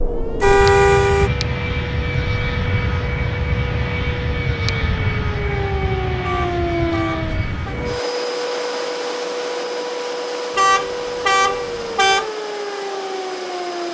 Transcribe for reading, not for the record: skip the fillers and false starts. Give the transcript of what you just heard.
(no speech)